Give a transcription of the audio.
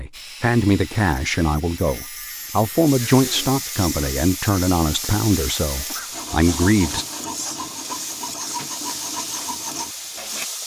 Hand me the cash and I will go. I'll form a joint stock company and turn an honest pound or so. I'm grieved.